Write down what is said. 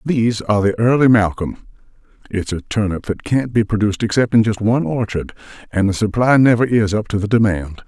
These are the early Malcolm. It's a turnip that can't be produced except in just one orchard, and the supply never is up to the demand.